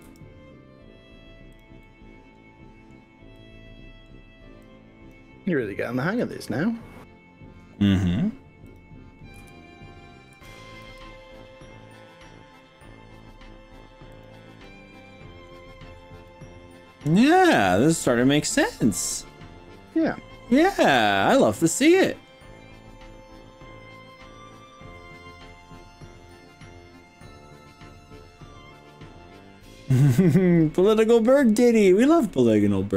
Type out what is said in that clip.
You're really getting the hang of this now. Mm-hmm. Yeah, this is starting to make sense. Yeah. Yeah, I love to see it. Political bird ditty. We love political bird.